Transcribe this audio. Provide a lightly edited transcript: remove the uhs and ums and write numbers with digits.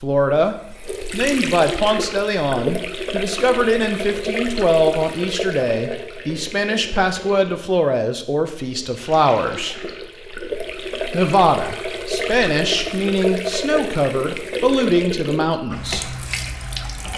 Florida, named by Ponce de Leon, who discovered it in 1512 on Easter Day, the Spanish Pascua de Flores, or Feast of Flowers. Nevada, Spanish meaning snow-covered, alluding to the mountains.